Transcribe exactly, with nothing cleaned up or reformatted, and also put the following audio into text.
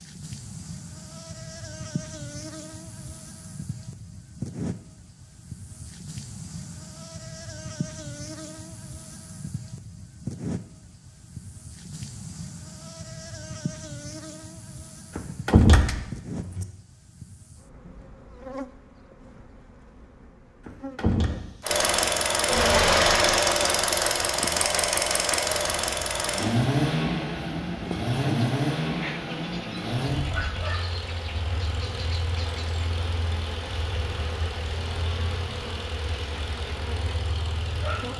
(no speech)